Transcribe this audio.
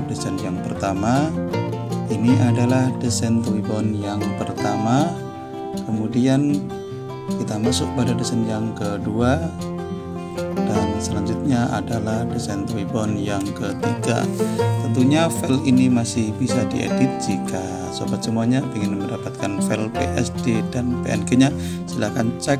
Desain yang pertama, ini adalah desain toy bone yang pertama. Kemudian kita masuk pada desain yang kedua, dan selanjutnya adalah desain toy bone yang ketiga. Tentunya file ini masih bisa diedit. Jika sobat semuanya ingin mendapatkan file PSD dan PNG nya, silahkan cek